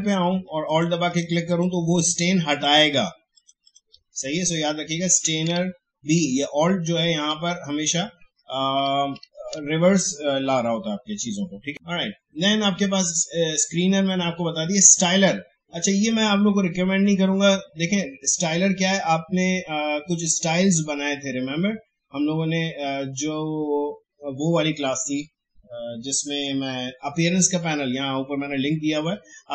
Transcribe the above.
पे आऊं और ऑल्ट दबा के क्लिक करूं तो वो स्टेन हटाएगा। सही है, सो याद रखिएगा स्टेनर भी, ये ऑल्ट जो है यहाँ पर हमेशा रिवर्स ला रहा होता है आपके चीजों को, ठीक है। ऑलराइट, देन आपके पास स्क्रीनर मैंने आपको बता दिया। स्टाइलर, अच्छा ये मैं आप लोग को रिकमेंड नहीं करूंगा। देखें स्टाइलर क्या है, आपने कुछ स्टाइल्स बनाए थे, रिमेम्बर हम लोगों ने जो वो वाली क्लास थी जिसमें मैं अपीयरेंस का पैनल, यहाँ ऊपर मैंने लिंक दिया हुआ है,